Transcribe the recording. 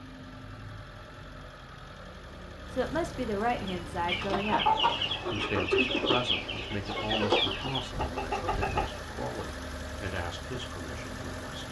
So it must be the right-hand side going up. Instead, take the present, which makes it almost impossible to advance forward, and ask his permission.